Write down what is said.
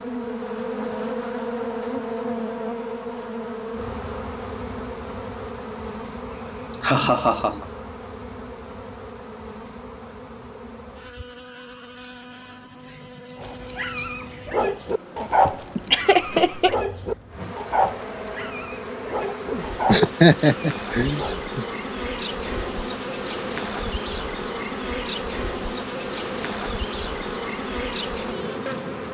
Hahaha.